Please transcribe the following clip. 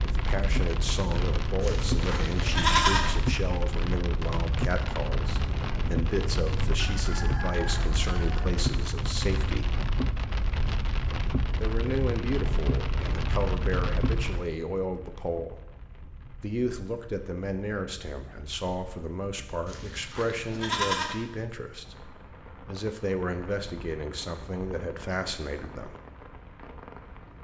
passionate song of bullets and little inchy shrieks of shells remembered loud catcalls and bits of facetious advice concerning places of safety. They were new and beautiful, and the color-bearer habitually oiled the pole. The youth looked at the men nearest him and saw, for the most part, expressions of deep interest, as if they were investigating something that had fascinated them.